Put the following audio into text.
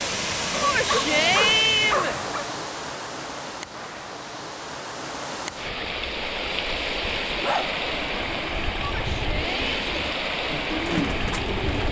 For shame! For shame!